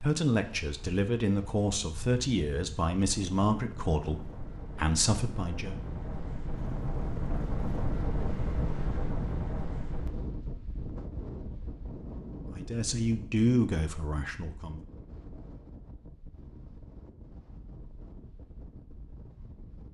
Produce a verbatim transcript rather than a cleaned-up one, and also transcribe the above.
Curtain lectures delivered in the course of thirty years by Missus Margaret Caudle and suffered by Joe. I dare say you do go for rational comment.